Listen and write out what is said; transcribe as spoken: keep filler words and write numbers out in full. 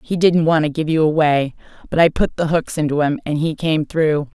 He didn't want to give you away, but I put the hooks into him and he came through.